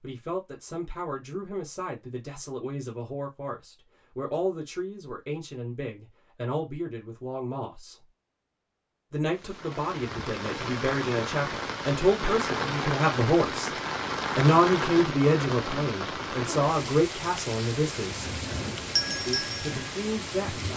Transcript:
but he felt that some power drew him aside through the desolate ways of a hoar forest, where all the trees were ancient and big, and all bearded with long moss. The knight took the body of the dead knight to be buried in a chapel, and told Perceval he could have the horse. Anon he came to the edge of a plain, and saw a great castle in the distance, with a huge deck